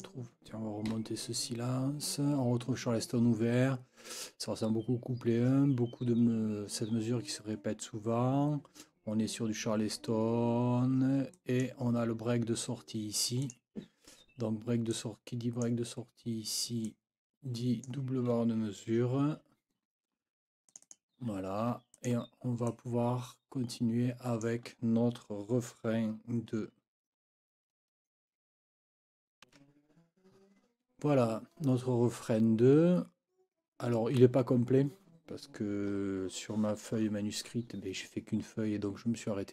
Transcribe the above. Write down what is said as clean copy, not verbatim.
Tiens, on va remonter ce silence. On retrouve Charleston ouvert. Ça ressemble beaucoup au couplet 1. Beaucoup de cette mesure qui se répète souvent. On est sur du Charleston. Et on a le break de sortie ici. Donc, break de sortie, qui dit break de sortie ici, dit double barre de mesure. Voilà. Et on va pouvoir continuer avec notre refrain de... Voilà, notre refrain 2. Alors, il n'est pas complet, parce que sur ma feuille manuscrite, j'ai fait qu'une feuille, et donc je me suis arrêté